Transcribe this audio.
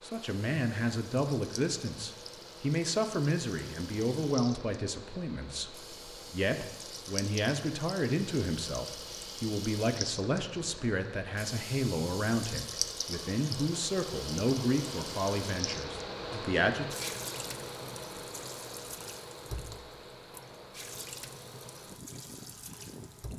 Such a man has a double existence. He may suffer misery and be overwhelmed by disappointments. Yet, when he has retired into himself, he will be like a celestial spirit that has a halo around him, within whose circle no grief or folly ventures. The adjective.